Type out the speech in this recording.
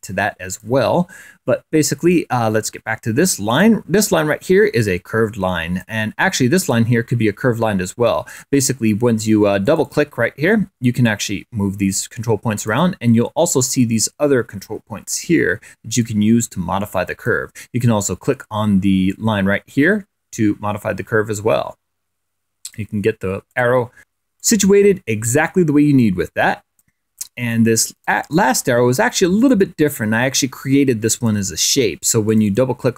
to that as well. But basically, let's get back to this line. This line right here is a curved line. And actually, this line here could be a curved line as well. Basically, once you double click right here, you can actually move these control points around. And you'll also see these other control points here that you can use to modify the curve. You can also click on the line right here to modify the curve as well. You can get the arrow situated exactly the way you need with that. And this last arrow is actually a little bit different. I actually created this one as a shape. So when you double click